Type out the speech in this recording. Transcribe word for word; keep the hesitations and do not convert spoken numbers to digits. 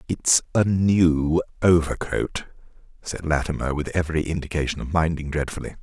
"It's a new overcoat," said Latimer, with every indication of minding dreadfully.